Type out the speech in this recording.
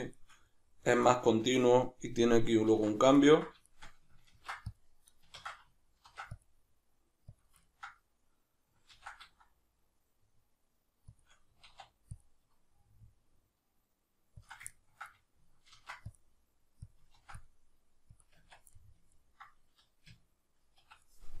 es más continuo y tiene aquí luego un cambio.